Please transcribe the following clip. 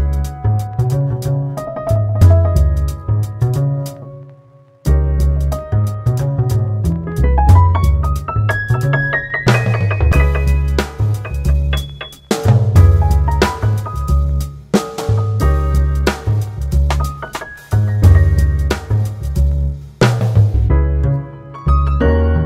(no speech)